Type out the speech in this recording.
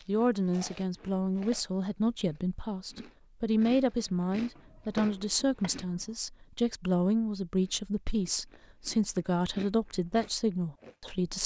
The ordinance against blowing a whistle had not yet been passed, but he made up his mind that under the circumstances Jack's blowing was a breach of the peace, since the guard had adopted that signal.